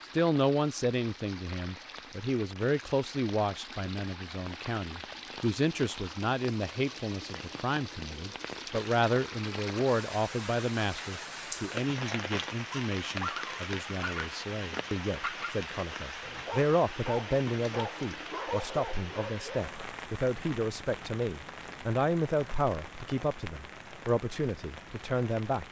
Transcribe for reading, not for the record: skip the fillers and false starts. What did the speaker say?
Still no one said anything to him, but he was very closely watched by men of his own county, whose interest was not in the hatefulness of the crime committed, but rather in the reward offered by the master to any who could give information of his runaway slave. "Yes," said Connachar. "They are off without bending of their feet, or stopping of their step, without heed or respect to me, and I am without power to keep up to them, or opportunity to turn them back.